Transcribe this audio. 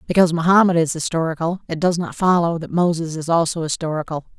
Because Muhammad is historical, it does not follow that Moses is also historical.